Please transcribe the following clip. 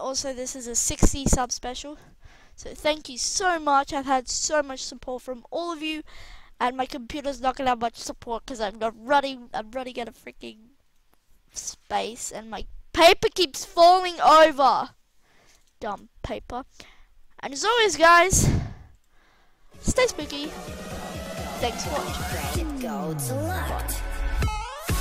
also this is a 60 sub special. So thank you so much. I've had so much support from all of you, and my computer's not gonna have much support because I'm running out of freaking space, and my paper keeps falling over. Dumb paper. And as always, guys, stay spooky. Thanks for watching.